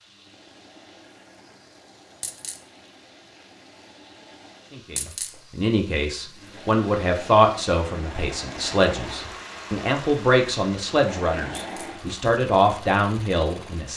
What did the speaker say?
In any case, one would have thought so from the pace of the sledges, and ample brakes on the sledge runners, who started off downhill in a